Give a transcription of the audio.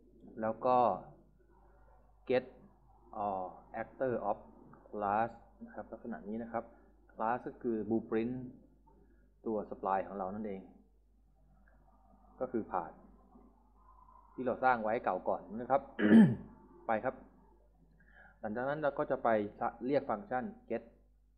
แล้วก็ get all actor of class นะครับลักษณะนี้นะครับ class ก็คือ blueprint ตัว supply ของเรานั่นเองก็คือผ่านที่เราสร้างไว้เก่าก่อนนะครับ ไปครับหลังจากนั้นเราก็จะไปเรียกฟังก์ชัน get